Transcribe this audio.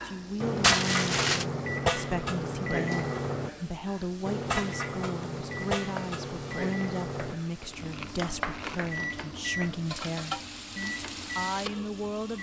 She wheeled around, expecting to see Diana, and beheld a white-faced girl whose great eyes were brimmed up with a mixture of desperate courage and shrinking terror. "I am the world of